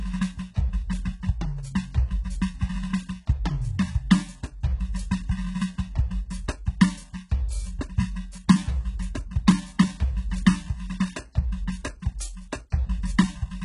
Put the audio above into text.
(no speech)